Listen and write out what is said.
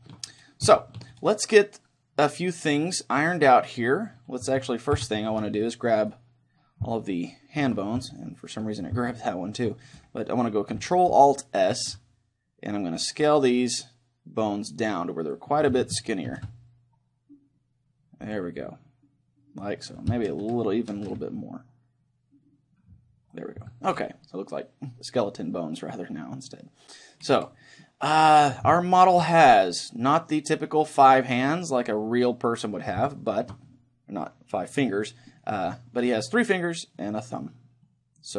So let's get a few things ironed out here. Let's actually, first thing I want to do is grab all of the hand bones, and for some reason I grabbed that one too. But I want to go Control-Alt-S, and I'm going to scale these bones down to where they're quite a bit skinnier. There we go. Like so. Maybe even a little bit more. There we go. Okay, so it looks like skeleton bones rather now instead. So, our model has not the typical 5 hands like a real person would have, but not 5 fingers, but he has 3 fingers and a thumb.